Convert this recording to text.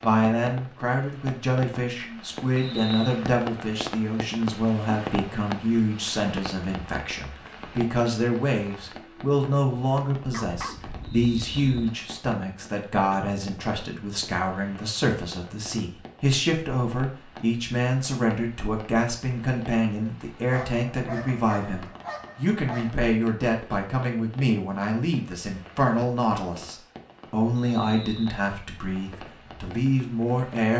By then, crowded with jellyfish, squid, and other devilfish, the oceans will have become huge centers of infection, because their waves will no longer possess these huge stomachs that God has entrusted with scouring the surface of the sea. His shift over, each man surrendered to a gasping companion the air tank that would revive him. "You can repay your debt by coming with me when I leave this infernal Nautilus." Only I didn't have to breathe, to leave more air